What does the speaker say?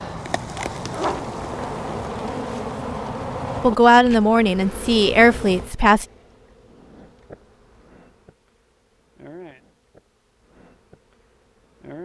We'll go out in the morning and see air fleets pass.